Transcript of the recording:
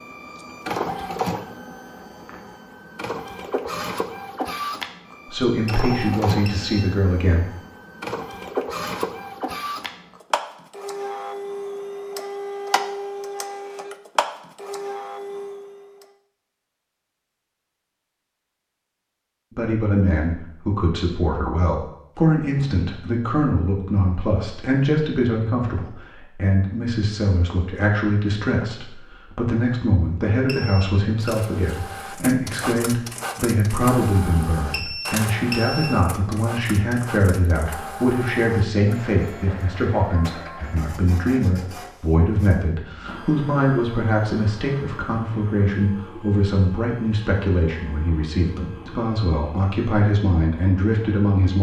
So impatient was he to see the girl again. But a man who could support her well. For an instant, the Colonel looked nonplussed and just a bit uncomfortable, and Mrs. Sellers looked actually distressed. But the next moment, the head of the house was himself again, and exclaimed they had probably been burned, and she doubted not that the one she had ferreted out would have shared the same fate if Mr. Hawkins had not been a dreamer, void of method, whose mind was perhaps in a state of conflagration over some bright new speculation when he received them. Boswell occupied his mind and drifted among his